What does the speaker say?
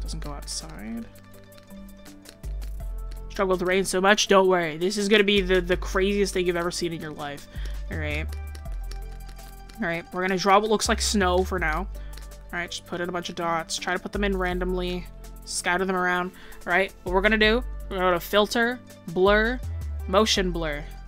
Doesn't go outside. Struggle with the rain so much? Don't worry. This is gonna be the craziest thing you've ever seen in your life. Alright. Alright, we're gonna draw what looks like snow for now. Alright, just put in a bunch of dots. Try to put them in randomly. Scatter them around. Alright, what we're gonna do, we're gonna go to filter, blur, motion blur.